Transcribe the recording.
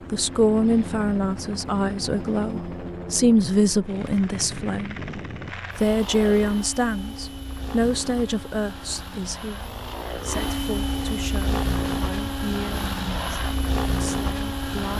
The scorn in Farinata's eyes aglow seems visible in this flame. There Geryon stands, no stage of earth is he, set forth to show how year and slain blind